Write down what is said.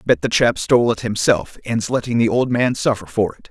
Bet the chap stole it himself and's letting the old man suffer for it.